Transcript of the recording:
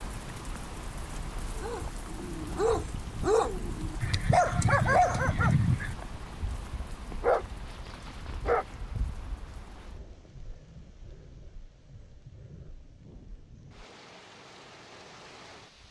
(no speech)